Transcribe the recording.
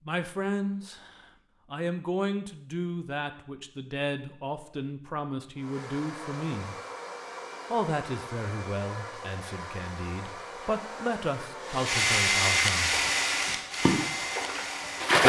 My friends, I am going to do that which the dead often promised he would do for me. All that is very well, answered Candide, but let us cultivate our garden.